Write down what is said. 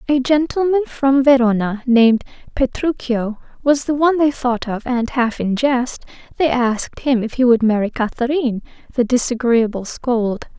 A gentleman from Verona named Petruchio was the one they thought of, and, half in jest, they asked him if he would marry Catherine, the disagreeable scold.